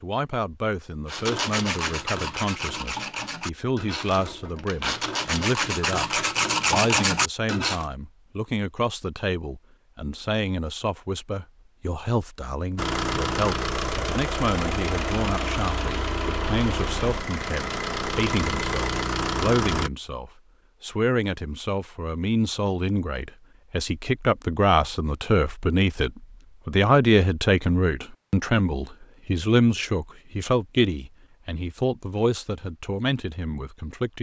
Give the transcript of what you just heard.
To wipe out both in the first moment of recovered consciousness, he filled his glass to the brim and lifted it up, rising at the same time, looking across the table and saying in a soft whisper, "Your health, darling, your health." The next moment he had drawn up sharply, with pangs of self-contempt, hating himself, loathing himself, swearing at himself for a mean-souled ingrate, as he kicked up the grass and the turf beneath it. But the idea had taken root, and trembled, his limbs shook, he felt giddy, and he thought the voice that had tormented him with conflicting